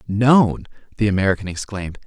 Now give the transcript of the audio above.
"Known!" the American exclaimed.